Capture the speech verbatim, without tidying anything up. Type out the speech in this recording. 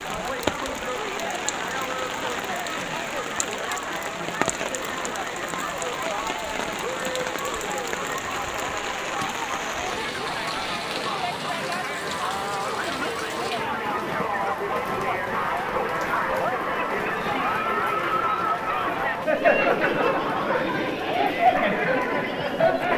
(no speech)